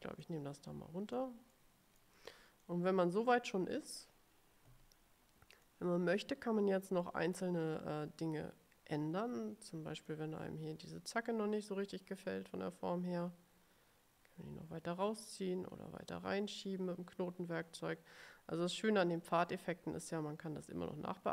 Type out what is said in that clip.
Ich glaube, ich nehme das da mal runter. Und wenn man soweit schon ist, wenn man möchte, kann man jetzt noch einzelne Dinge ändern. Zum Beispiel, wenn einem hier diese Zacke noch nicht so richtig gefällt von der Form her, kann man die noch weiter rausziehen oder weiter reinschieben mit dem Knotenwerkzeug. Also das Schöne an den Pfadeffekten ist ja, man kann das immer noch nachbearbeiten.